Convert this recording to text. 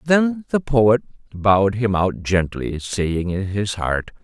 Then the poet bowed him out gently, saying in his heart,